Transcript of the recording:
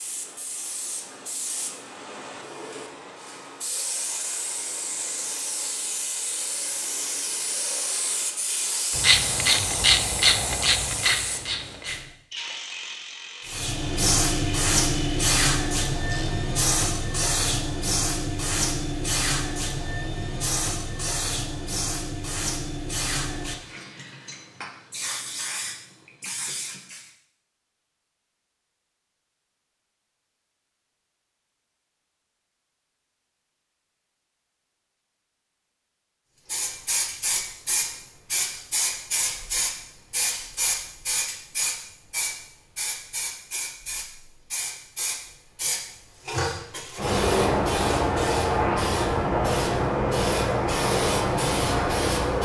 (no speech)